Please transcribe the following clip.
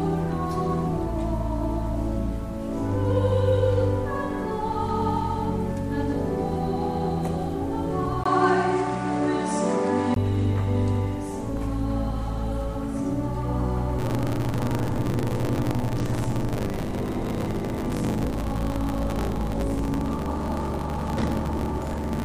(no speech)